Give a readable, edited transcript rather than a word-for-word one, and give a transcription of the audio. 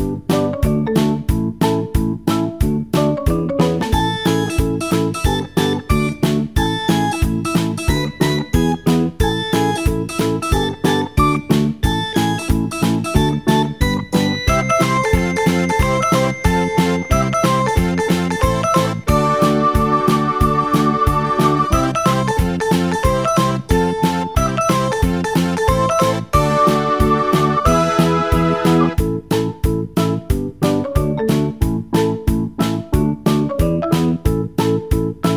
(no speech)